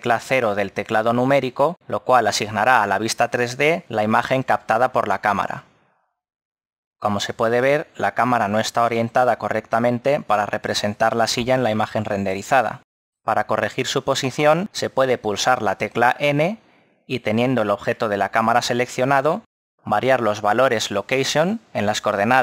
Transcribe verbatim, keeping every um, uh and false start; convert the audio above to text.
tecla cero del teclado numérico, lo cual asignará a la vista tres D la imagen captada por la cámara. Como se puede ver, la cámara no está orientada correctamente para representar la silla en la imagen renderizada. Para corregir su posición, se puede pulsar la tecla N y, teniendo el objeto de la cámara seleccionado, variar los valores Location en las coordenadas